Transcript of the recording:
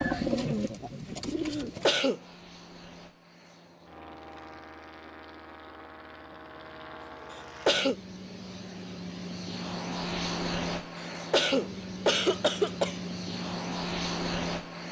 (no speech)